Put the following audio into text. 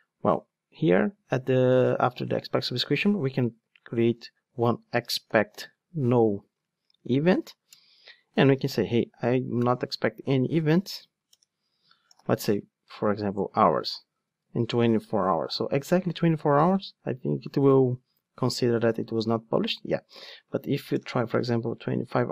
Well, here at after the expect subscription, we can create one expect no event, and we can say, hey, I do not expect any events. Let's say, for example, hours in 24 hours. So exactly 24 hours, I think it will consider that it was not published. Yeah, but if you try, for example, 25